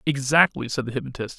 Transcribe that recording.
"Exactly," said the hypnotist.